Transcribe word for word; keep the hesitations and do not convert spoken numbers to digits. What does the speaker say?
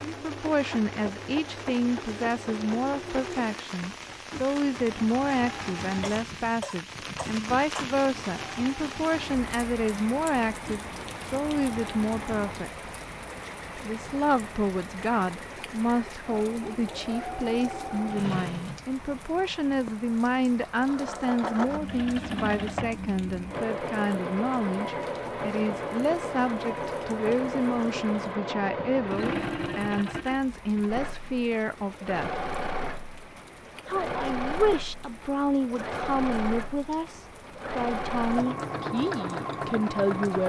In proportion as each thing possesses more of perfection, so is it more active and less passive, and vice versa. In proportion as it is more active, so is it more perfect. This love towards God must hold the chief place in the mind. In proportion as the mind understands more things by the second and third kind of knowledge, it is less subject to those emotions which are evil, and stands in less fear of death. How I wish a brownie would come and live with us, cried Tommy. He can tell you where